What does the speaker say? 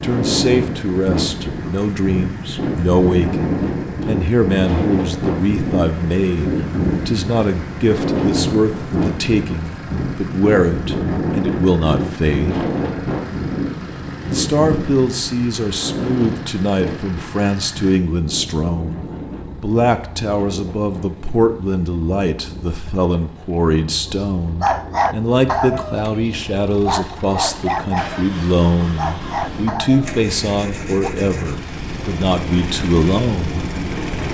Turn safe to rest, no dreams, no waking, and here man holds the wreath I've made. 'Tis not a gift that's worth the taking, but wear it, and it will not fade. The star-filled seas are smooth tonight from France to England strown. Black towers above the Portland light the felon quarried stone, and like the cloudy shadows across the country blown, we two face on forever, but not we two alone.